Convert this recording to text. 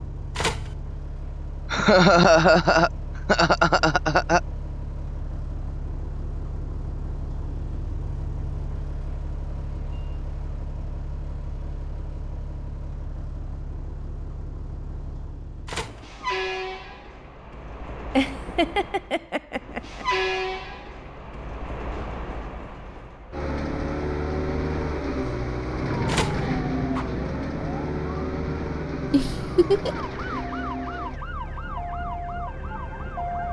(no speech)